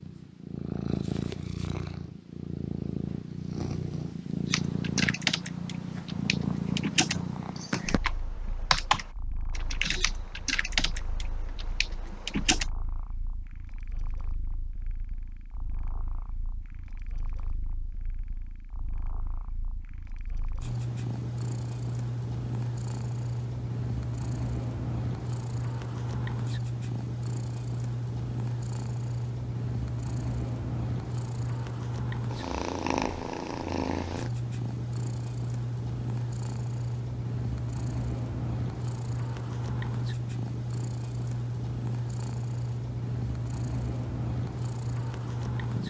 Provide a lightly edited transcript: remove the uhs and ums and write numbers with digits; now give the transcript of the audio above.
(no speech)